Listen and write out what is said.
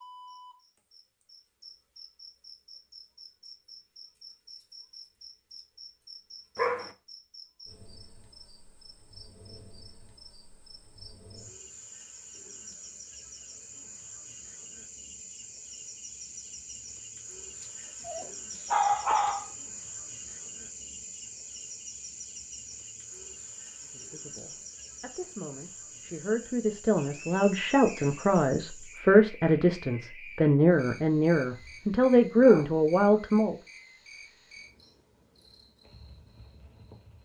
At this moment, she heard through the stillness loud shouts and cries, first at a distance, then nearer and nearer, until they grew into a wild tumult.